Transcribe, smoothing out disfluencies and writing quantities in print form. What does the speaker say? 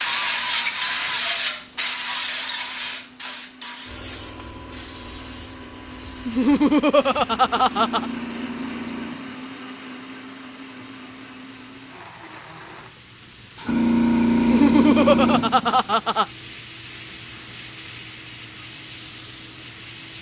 (no speech)